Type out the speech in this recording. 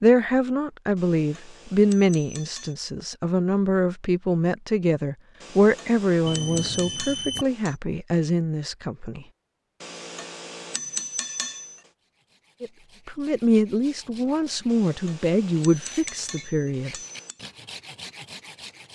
There have not, I believe, been many instances of a number of people met together where everyone was so perfectly happy as in this company. Permit me at least once more to beg you would fix the period.